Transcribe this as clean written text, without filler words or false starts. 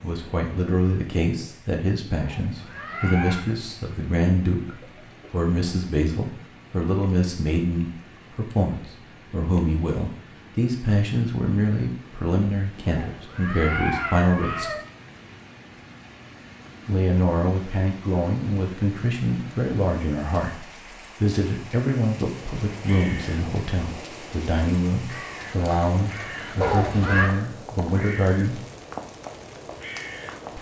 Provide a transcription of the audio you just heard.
It was quite literally the case that his passions for the mistress of the Grand Duke, or Mrs. Basil, or little Miss Maiden, or Florence, or whom you will, these passions were merely preliminary cantos compared to his final risk. Leonora, with panic growing and with contrition very large in her heart, visited every one of the public rooms in the hotel, the dining room, the lounge, the dressing room, the winter garden,